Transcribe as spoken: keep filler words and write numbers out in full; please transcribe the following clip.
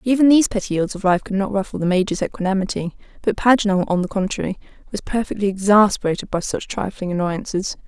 Even these petioles of life could not ruffle the Major's equanimity, but Paganel, on the contrary, was perfectly exasperated by such trifling annoyances.